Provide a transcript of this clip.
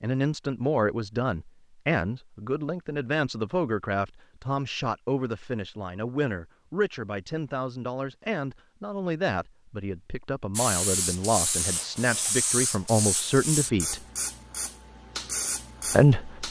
In an instant more it was done, and, a good length in advance of the Foger craft, Tom shot over the finish line, a winner, richer by $10,000, and, not only that, but he had picked up a mile that had been lost and had snatched victory from almost certain defeat. And